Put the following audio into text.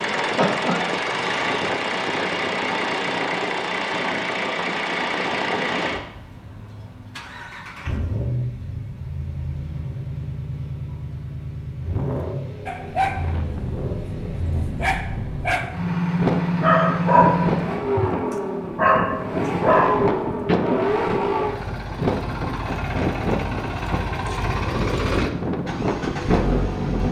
(no speech)